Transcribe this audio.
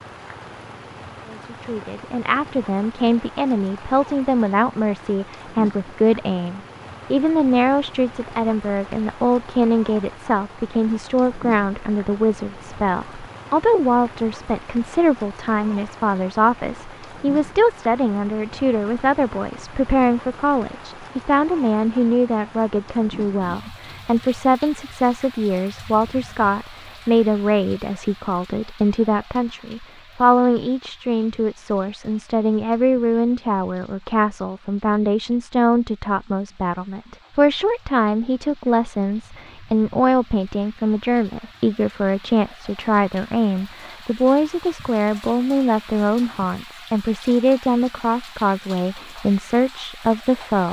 Retreated, and after them came the enemy, pelting them without mercy and with good aim. Even the narrow streets of Edinburgh and the old Cannon Gate itself became historic ground under the wizard's spell. Although Walter spent considerable time in his father's office, he was still studying under a tutor with other boys, preparing for college. He found a man who knew that rugged country well, and for 7 successive years Walter Scott made a raid, as he called it, into that country, following each stream to its source and studying every ruined tower or castle from foundation stone to topmost battlement. For a short time he took lessons in oil painting from a German. Eager for a chance to try their aim, the boys of the square boldly left their own haunts and proceeded down the cross causeway in search of the foe.